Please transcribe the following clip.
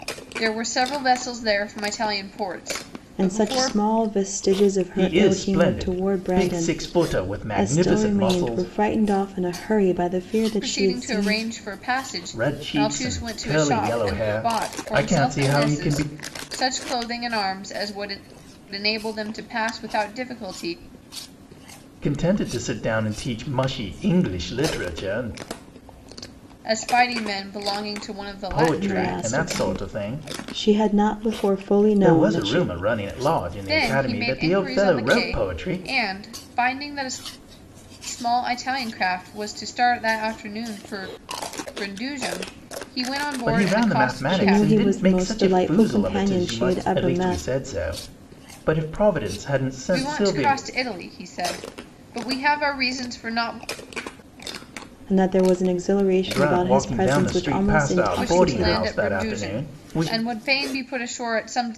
There were several vessels there from Italian ports. And such small vestiges of her ill humor toward Brandon, big 6-footer with magnificent muscles, were frightened off in a hurry by the fear that she had seen. Proceeding to arrange for a passage, red cheeks and curly yellow hair. I can't see how he can be such clothing and arms as would enable them to pass without difficulty. Contented to sit down and teach mushy English literature as fighting men belonging to one of the poetry and that sort of thing. She had not before fully known. There was a rumor running at large in the academy that the old fellow wrote poetry. And finding that a small Italian craft was to start that afternoon for Brundusium, he went on board. But he ran the mathematics and didn't make such a foozle of it as you might. At least we said so. But if Providence hadn't sent Sylvia... We want to cross to Italy, he said. But we have our reasons for not... And that there was an exhilaration about his presence which almost entirely and would fain be put ashore at some